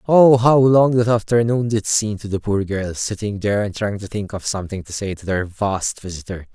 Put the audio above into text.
Oh, how long that afternoon did seem to the poor girl, sitting there and trying to think of something to say to their vast visitor.